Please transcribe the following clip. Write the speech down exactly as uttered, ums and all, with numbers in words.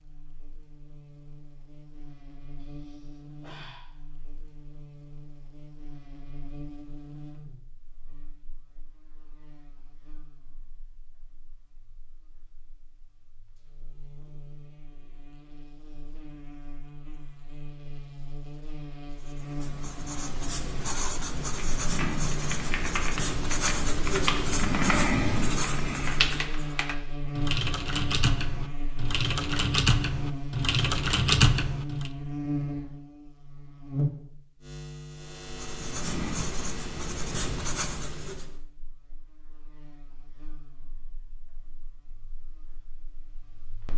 (no speech)